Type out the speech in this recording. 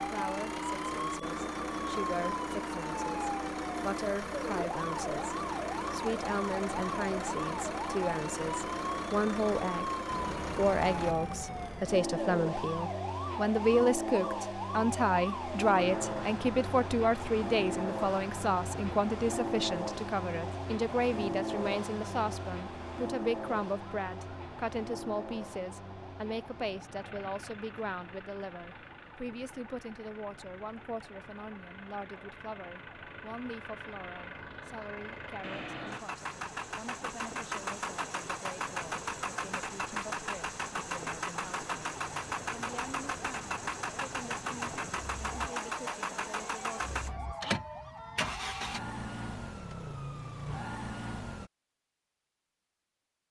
Flour, 6 ounces. Sugar, 6 ounces. Butter, 5 ounces. Sweet almonds and pine seeds, 2 ounces. 1 whole egg. 4 egg yolks. A taste of lemon peel. When the veal is cooked, untie, dry it, and keep it for 2 or 3 days in the following sauce in quantity sufficient to cover it. In the gravy that remains in the saucepan, put a big crumb of bread, cut into small pieces, and make a paste that will also be ground with the liver. Previously put into the water 1/4 of an onion larded with clover, 1 leaf of laurel, celery, carrot, and parsley. One of the beneficial results of the great war has been the teaching of grit of the American household. When the onion is done, put in the steaming pan and complete the cooking of the little water necessary.